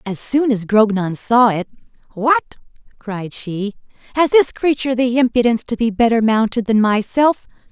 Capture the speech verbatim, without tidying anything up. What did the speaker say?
As soon as Grognon saw it, "What?" cried she. "Has this creature the impudence to be better mounted than myself?